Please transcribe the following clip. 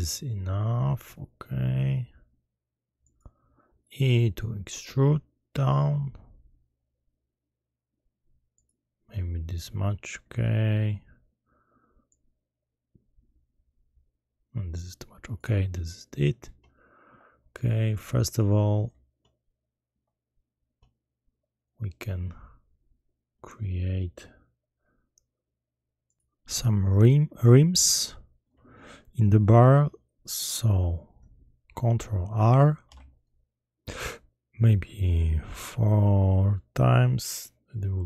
is enough. Okay. E to extrude down. Maybe this much. Okay. And this is too much. Okay, this is it. Okay, first of all, we can create some rims in the bar. So Ctrl R, maybe 4 times.